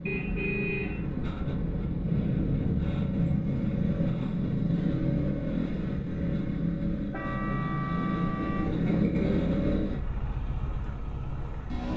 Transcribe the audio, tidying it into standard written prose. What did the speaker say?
(no speech)